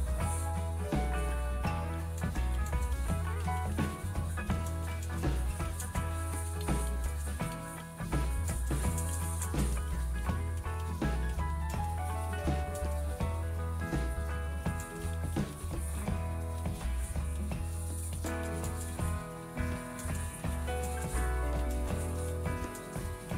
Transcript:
(no speech)